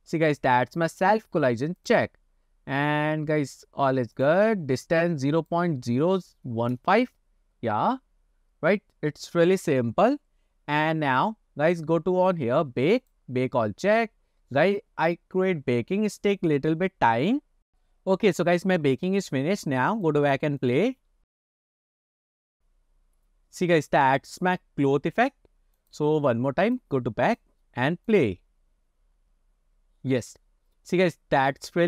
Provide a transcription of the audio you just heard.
See guys, that's my self collision check. And guys, all is good. Distance 0.015. Yeah, right. It's really simple. And now guys, go to on here, bake all check. Guys, I create baking. It's take little bit time. Okay, so guys, my baking is finished. Now go to back and play. See guys, that's my cloth effect. So one more time, go to back and play. Yes. See guys, that's really